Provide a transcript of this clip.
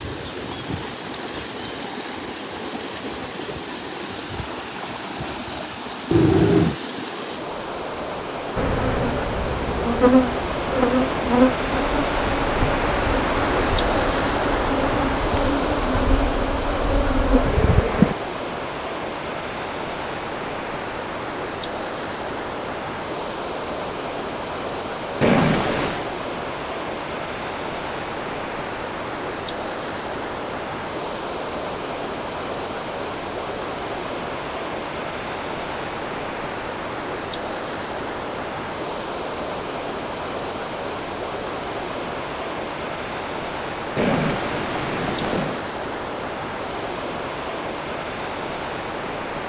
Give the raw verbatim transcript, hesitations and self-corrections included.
(no speech)